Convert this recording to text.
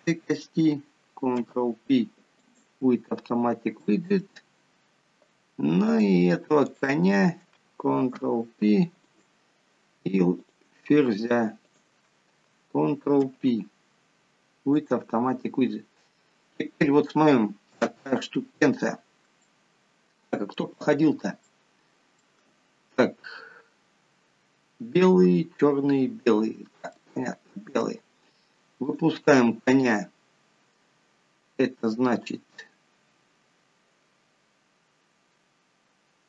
take ST, Ctrl P, будет Automatic Widget. Ну и этого коня Ctrl P и ферзя Ctrl P, будет Automatic Widget. Теперь вот смотрим, такая штукенция. Так, а кто походил-то? Так, белый, черный, белый. Так, понятно, белый. Выпускаем коня. Это значит